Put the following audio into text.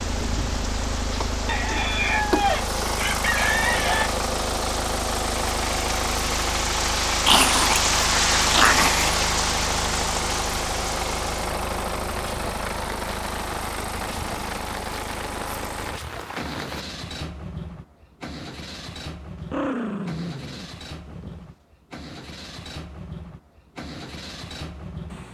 (no speech)